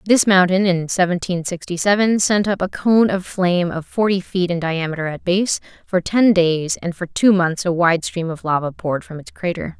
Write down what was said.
This mountain, in 1767, sent up a cone of flame of 40 feet in diameter at base for 10 days, and for 2 months a wide stream of lava poured from its crater.